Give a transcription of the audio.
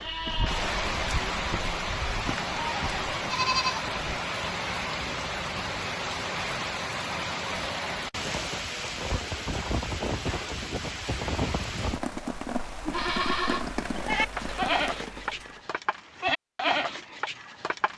(no speech)